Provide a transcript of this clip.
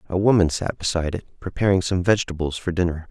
A woman sat beside it, preparing some vegetables for dinner.